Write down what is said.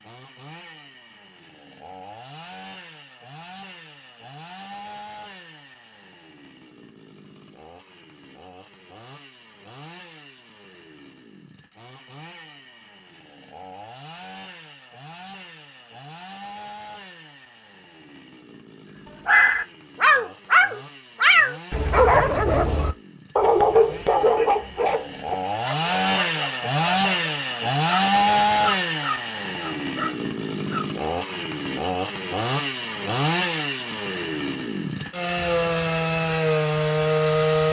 (no speech)